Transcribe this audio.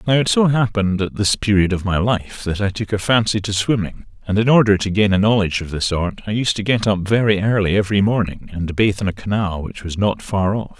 Now it so happened at this period of my life that I took a fancy to swimming, and in order to gain a knowledge of this art, I used to get up very early every morning and bathe in a canal which was not far off.